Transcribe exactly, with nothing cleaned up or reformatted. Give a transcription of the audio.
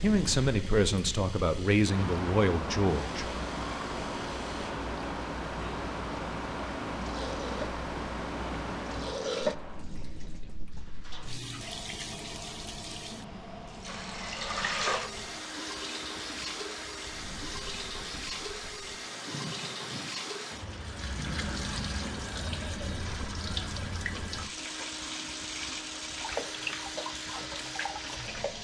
Hearing so many presidents talk about raising the Royal George,